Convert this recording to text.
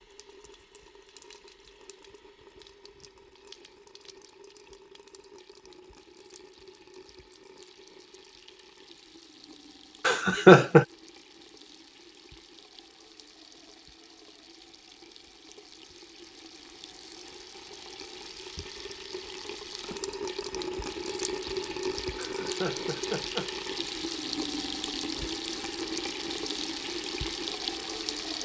(no speech)